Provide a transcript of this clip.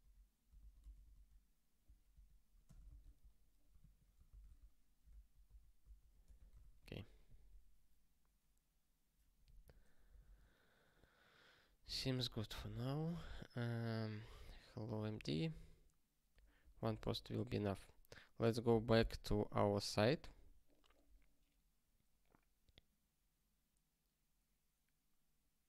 Okay. Seems good for now. Hello MD. One post will be enough. Let's go back to our site.